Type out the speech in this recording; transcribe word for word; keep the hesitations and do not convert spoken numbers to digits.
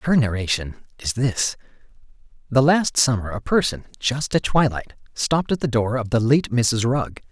Her narration is this. The last summer, a person, just at twilight, stopped at the door of the late Missus Rugg.